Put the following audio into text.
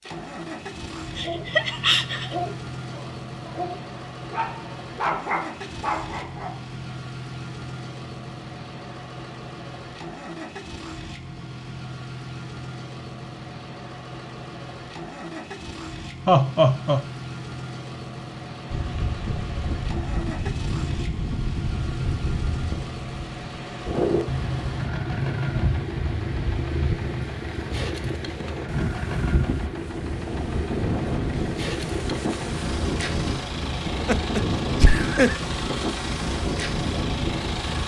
(no speech)